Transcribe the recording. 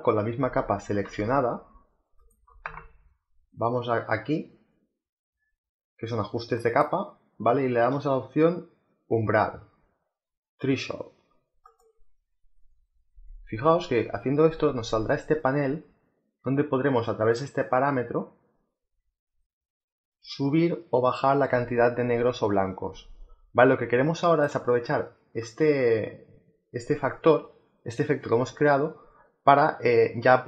Con la misma capa seleccionada, vamos aquí, que son ajustes de capa, ¿vale? Y le damos a la opción umbral, threshold. Fijaos que haciendo esto nos saldrá este panel donde podremos a través de este parámetro subir o bajar la cantidad de negros o blancos. ¿Vale? Lo que queremos ahora es aprovechar este factor, este efecto que hemos creado para ya